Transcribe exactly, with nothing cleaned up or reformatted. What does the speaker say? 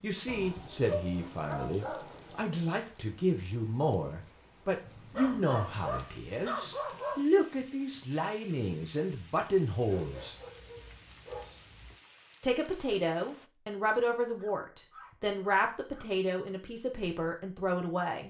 "You see," said he, finally, "I'd like to give you more, but you know how it is. Look at these linings and buttonholes." "Take a potato and rub it over the wart. Then wrap the potato in a piece of paper and throw it away.